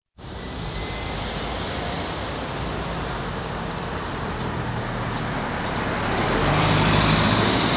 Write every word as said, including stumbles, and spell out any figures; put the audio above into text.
(no speech)